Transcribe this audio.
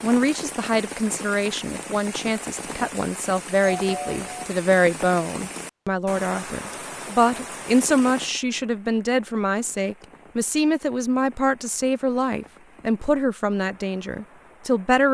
One reaches the height of consideration if one chances to cut oneself very deeply, to the very bone. My Lord Arthur. But, insomuch she should have been dead for my sake, meseemeth it was my part to save her life, and put her from that danger, till better